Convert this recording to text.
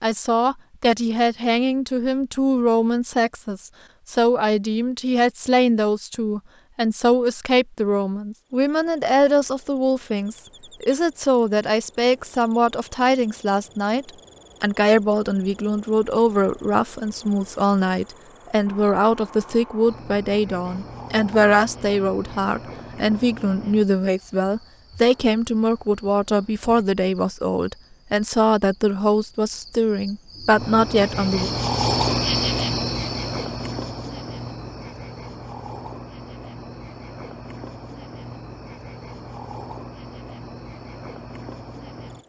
I saw that he had hanging to him 2 Roman sexes, so I deemed he had slain those 2, and so escaped the Romans. Women and elders of the Wulfings, is it so that I spake somewhat of tidings last night?" And Geirbald and Wiglund rode over rough and smooth all night, and were out of the thick wood by day dawn. And whereas they rode hard, and Wiglund knew the ways well, they came to Mirkwood Water before the day was old, and saw that the host was stirring, but not yet on the